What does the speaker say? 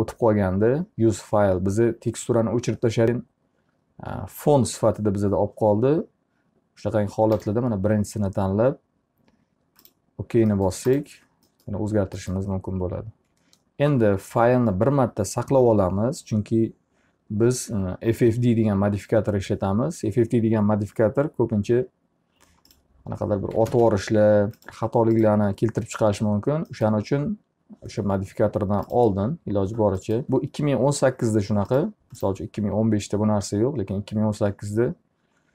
o'tib qolganda use file bizni teksturani o'chirib tashlagan font sifatida bizda olib qoldi. Shunaqangi holatlarda mana birinchisini tanlab OK ni bossak, buni o'zgartirishimiz mumkin bo'ladi. Endi faylni bir marta saqlab olamiz, chunki biz FFD degan modifikator ishlatamiz. FFD degan modifikator ko'pincha qanaqadir bir o'tvorishlar, xatoliklarni keltirib chiqarishi mumkin. O'shaning uchun o'sha modifikatordan oldin iloji boricha bu 2018 da shunaqa, misol uchun 2015 da bu narsa yo'q, lekin 2018 da